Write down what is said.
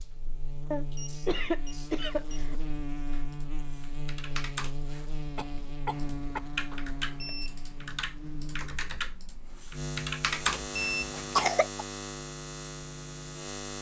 (no speech)